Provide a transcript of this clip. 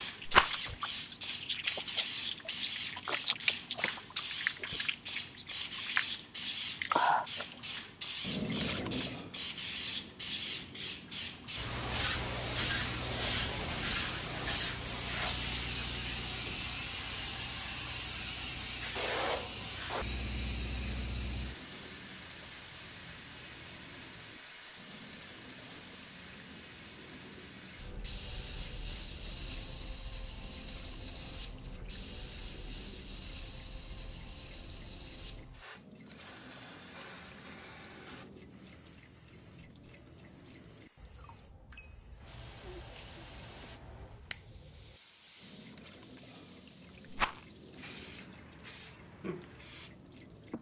(no speech)